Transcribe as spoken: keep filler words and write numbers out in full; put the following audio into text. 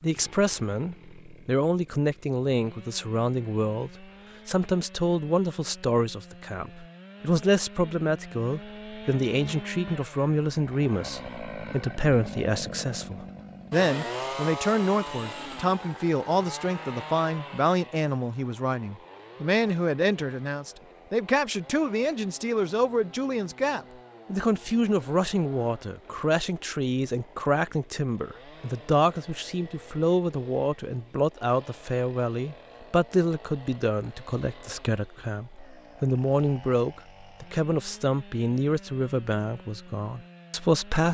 The expressmen, their only connecting link with the surrounding world, sometimes told wonderful stories of the camp. It was less problematical than the ancient treatment of Romulus and Remus, and apparently as successful. Then, when they turned northward, Tom could feel all the strength of the fine, valiant animal he was riding. The man who had entered announced, "They've captured two of the engine stealers over at Julian's Gap." In the confusion of rushing water, crashing trees, and crackling timber, and the darkness which seemed to flow over the water and blot out the fair valley, but little could be done to collect the scattered camp. When the morning broke, the cabin of Stumpy, nearest the river bank, was gone. This was past